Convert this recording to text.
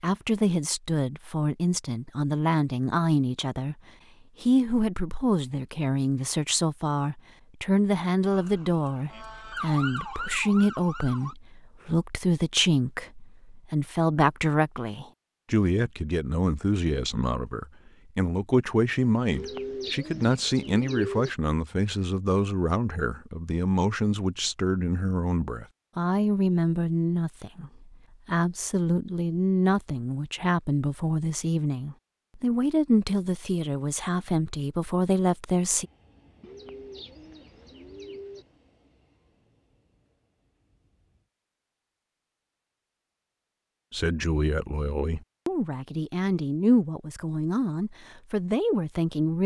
After they had stood for an instant on the landing eyeing each other, he who had proposed their carrying the search so far turned the handle of the door and, pushing it open, looked through the chink and fell back directly. Juliet could get no enthusiasm out of her, and look which way she might, she could not see any reflection on the faces of those around her of the emotions which stirred in her own breast. I remember nothing, absolutely nothing which happened before this evening. They waited until the theater was half empty before they left their seat. Said Juliet loyally. Raggedy Andy knew what was going on, for they were thinking